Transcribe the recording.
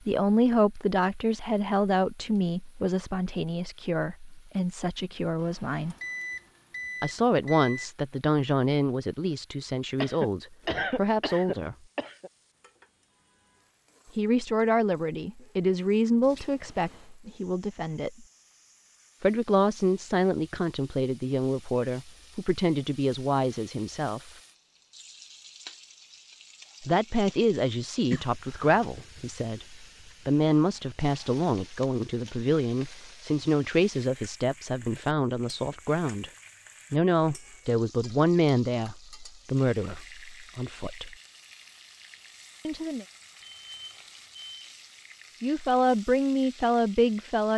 The only hope the doctors had held out to me was a spontaneous cure, and such a cure was mine. I saw at once that the Donjon Inn was at least 2 centuries old, perhaps older. He restored our liberty. It is reasonable to expect he will defend it. Frederick Lawson silently contemplated the young reporter, who pretended to be as wise as himself. "That path is, as you see, topped with gravel," he said. "The man must have passed along it going to the pavilion, since no traces of his steps have been found on the soft ground. No, there was but one man there, the murderer, on foot." You fella, bring me fella, big fella,